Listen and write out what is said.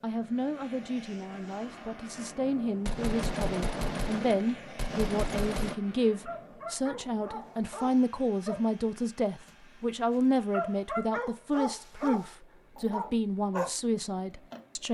I have no other duty now in life but to sustain him through his trouble, and then, with what aid he can give, search out and find the cause of my daughter's death, which I will never admit without the fullest proof to have been one of suicide.